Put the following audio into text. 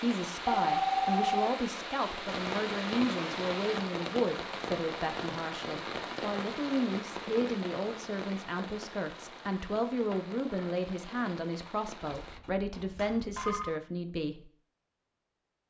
"He's a spy, and we shall all be scalped by the murdering Injuns who are waiting in the wood," said old Becky harshly, while little Louise hid in the old servant's ample skirts, and 12-year-old Reuben laid his hand on his crossbow, ready to defend his sister if need be.